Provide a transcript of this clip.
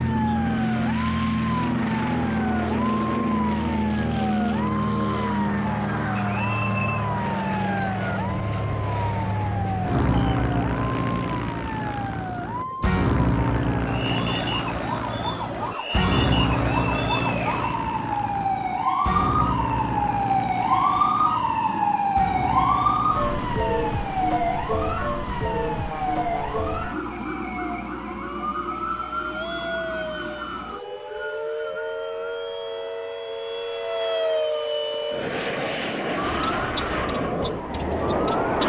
(no speech)